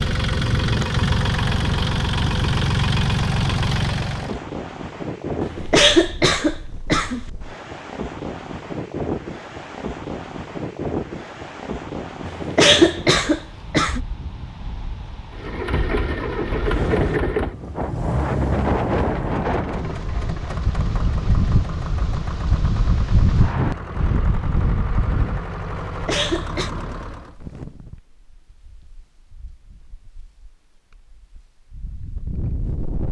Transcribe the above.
(no speech)